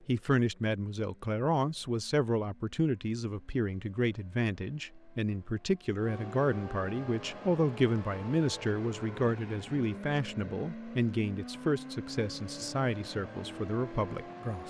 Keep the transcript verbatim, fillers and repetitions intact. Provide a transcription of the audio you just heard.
He furnished Mademoiselle Clarence with several opportunities of appearing to great advantage, and in particular at a garden party which, although given by a minister, was regarded as really fashionable, and gained its first success in society circles for the Republic.